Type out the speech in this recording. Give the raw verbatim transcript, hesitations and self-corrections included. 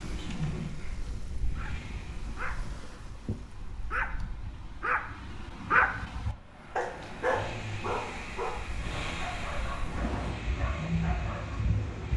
(no speech)